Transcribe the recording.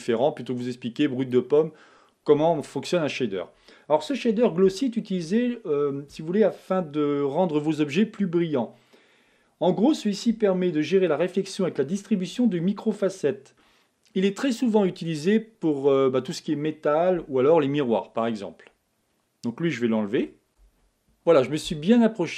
différent plutôt que vous expliquer brut de pomme comment fonctionne un shader. Alors ce shader glossy est utilisé, si vous voulez, afin de rendre vos objets plus brillants. En gros, celui-ci permet de gérer la réflexion avec la distribution de microfacettes. Il est très souvent utilisé pour tout ce qui est métal ou alors les miroirs par exemple. Donc lui, je vais l'enlever. Voilà, je me suis bien approché